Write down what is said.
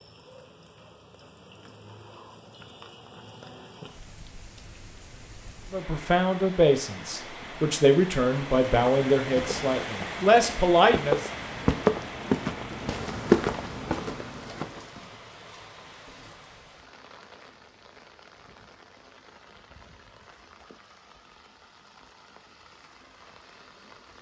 The profound obeisance, which they returned by bowing their heads slightly. Less politeness.